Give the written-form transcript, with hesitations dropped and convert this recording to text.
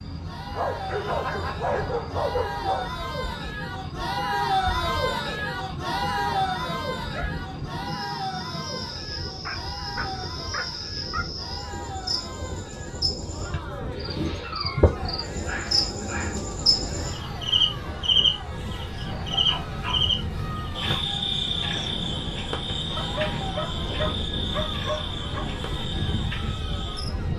(no speech)